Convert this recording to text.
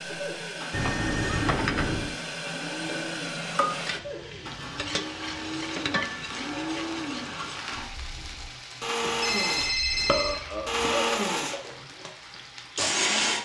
(no speech)